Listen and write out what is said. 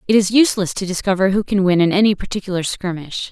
It is useless to discover who can win in any particular skirmish.